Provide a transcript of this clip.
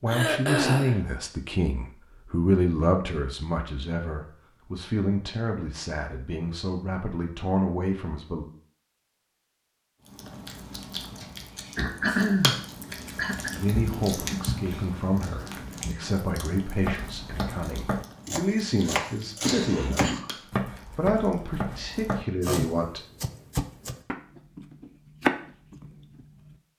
While she was saying this, the king, who really loved her as much as ever, was feeling terribly sad at being so rapidly torn away from his beloved. Any hope of escaping from her, except by great patience and cunning. Easy enough is pretty enough, but I don't particularly want